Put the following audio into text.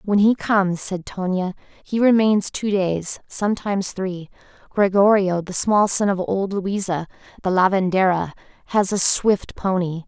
"When he comes," said Tonia, "he remains 2 days, sometimes 3. Gregorio, the small son of old Luisa, the lavandera, has a swift pony.